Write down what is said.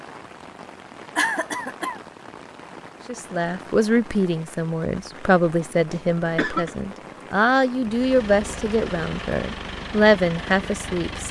Just laughed, was repeating some words, probably said to him by a peasant. Ah, you do your best to get round her. Levin, half asleep,